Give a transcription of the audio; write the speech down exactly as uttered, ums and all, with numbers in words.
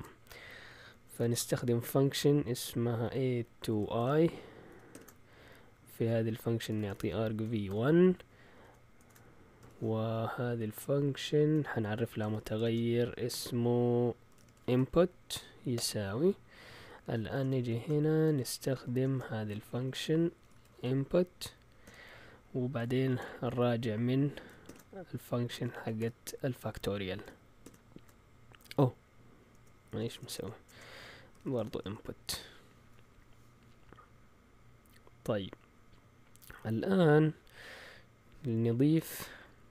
فنستخدم فانكشن اسمها a to i. في هذه الفانكشن نعطي arg في واحد، وهذه الفانكشن حنعرف لها متغير اسمه input يساوي. الآن نجي هنا نستخدم هذه الفانكشن input، وبعدين نراجع من الفانكشن حقت الفاكتوريال. اوه ايش مسوي برضو input. طيب الآن نضيف